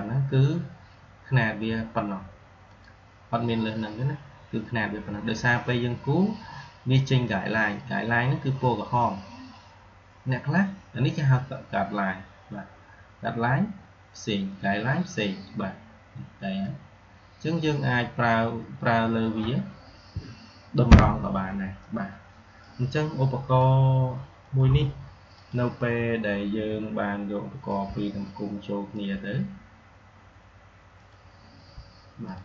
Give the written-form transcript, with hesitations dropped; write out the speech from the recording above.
nó cứ khả bia phần nó còn miền lớn nằm nữa cứ khả bia phần nó đời xa bây dân cú đi trên gãi lại nó cứ cô của hòm nẹt lát là cái hạt gạt lại và gạt lái xì gãi lái xì và đấy chứng dương ai prao lơ vía đâm rong của bạn này bà chân ô mùi ní nâu pe để dương bàn dụng cò phi tầm cung chột nia tới